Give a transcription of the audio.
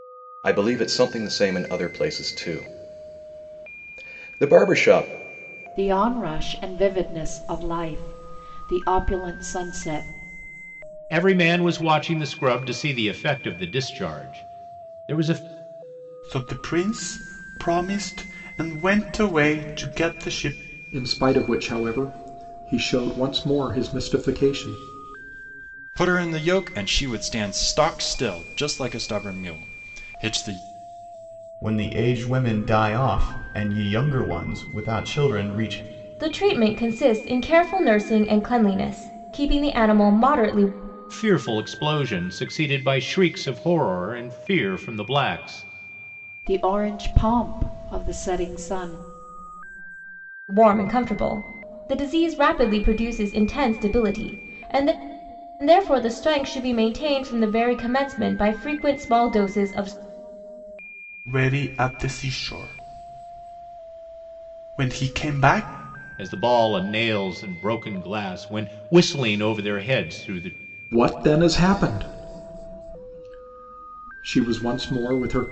I believe it's something the same in other places too. The barber shop. The onrush and vividness of life. The opulent sunset. Every man was watching the scrub to see the effect of the discharge. There was a... So the prince promised and went away to get the ship. In spite of which, however, he showed once more his mystification. Put her in the yoke and she would stand stock still, just like a stubborn mule. Hitch the... When the aged women die off, and ye younger ones without children reach... The treatment consists in careful nursing and cleanliness, keeping the animal moderately... Fearful explosion succeeded by shrieks of horror and fear from the blacks. The orange pomp of the setting sun. Warm and comfortable. The disease rapidly produces intense debility, and therefore the strength should be maintained from the very commencement by frequent small doses of... Ready at the seashore. When he came back, as the ball of nails and broken glass went whistling over their heads through the... What then has happened? She was once more with her